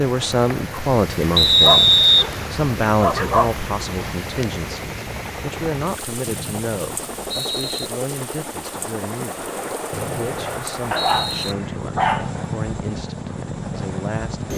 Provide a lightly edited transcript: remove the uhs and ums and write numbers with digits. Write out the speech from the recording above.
There were some equality among things, some balance of all possible contingencies, which we are not permitted to know, lest we should learn indifference to good and evil, which is sometimes shown to us for an instant, as a last